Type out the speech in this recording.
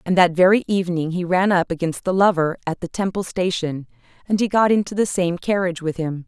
And that very evening he ran up against the lover at the temple station, and he got into the same carriage with him.